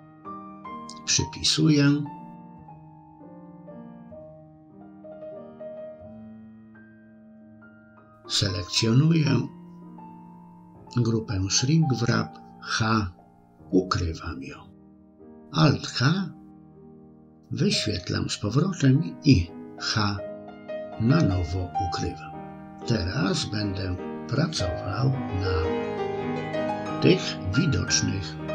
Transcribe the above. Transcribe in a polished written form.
Przypisuję. Selekcjonuję grupę Shrink Wrap H, ukrywam ją. Alt H, wyświetlam z powrotem i H na nowo ukrywam. Teraz będę pracował na tych widocznych